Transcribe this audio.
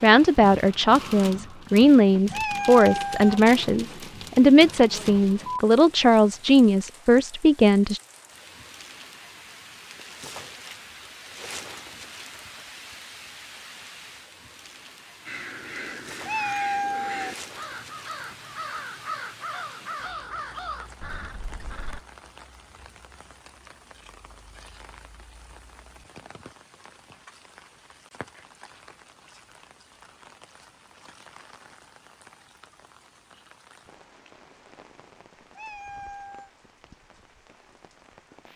Round about are chalk hills, green lanes, forests, and marshes, and amid such scenes, the little Charles genius first began to